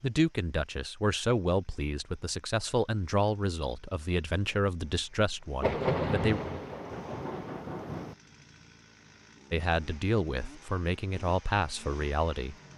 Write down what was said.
The Duke and Duchess were so well pleased with the successful and droll result of the adventure of the Distressed One that they had to deal with for making it all pass for reality.